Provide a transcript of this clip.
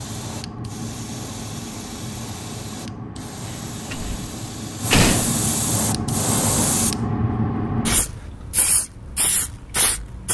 (no speech)